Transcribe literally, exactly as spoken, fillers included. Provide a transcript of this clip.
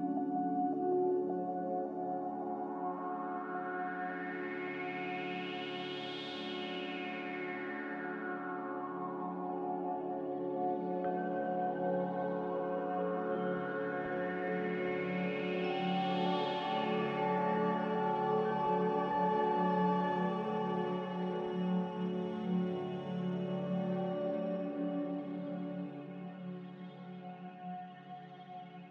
(no speech)